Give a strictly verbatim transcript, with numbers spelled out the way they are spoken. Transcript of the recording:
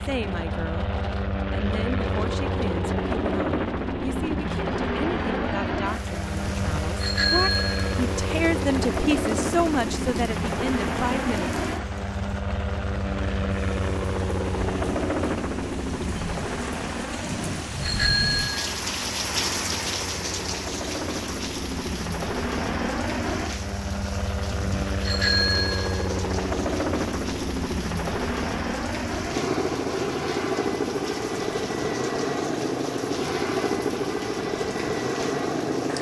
Say, my girl. And then, before she could answer, he went on. You see, we can't do anything without a doctor on our travels. What? He tears them to pieces so much so that at the end of five minutes,